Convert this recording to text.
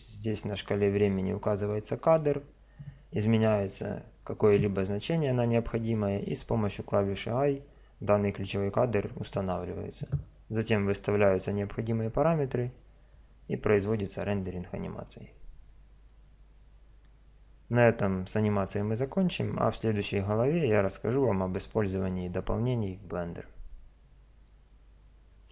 Здесь на шкале времени указывается кадр, изменяется какое-либо значение на необходимое, и с помощью клавиши I данный ключевой кадр устанавливается. Затем выставляются необходимые параметры и производится рендеринг анимации. На этом с анимацией мы закончим, а в следующей главе я расскажу вам об использовании дополнений в Blender.